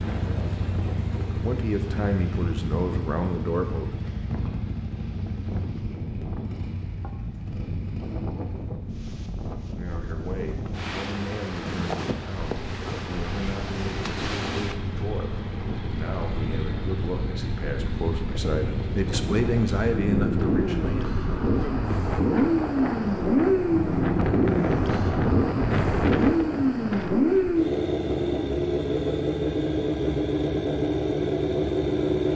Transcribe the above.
20th time he put his nose around the doorpost. Now, your way. One man was in the town. Now he had a good look as he passed close beside him. They displayed anxiety enough to reach me.